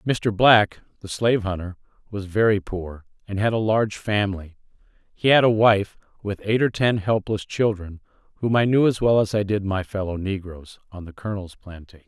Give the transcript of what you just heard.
Mr. Black, the slave hunter, was very poor and had a large family. He had a wife with 8 or 10 helpless children, whom I knew as well as I did my fellow Negroes on the Colonel's plantation.